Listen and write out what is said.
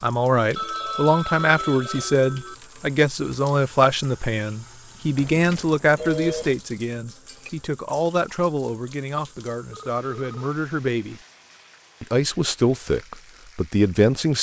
I'm alright. A long time afterwards he said, I guess it was only a flash in the pan. He began to look after the estates again. He took all that trouble over getting off the gardener's daughter who had murdered her baby. The ice was still thick, but the advancing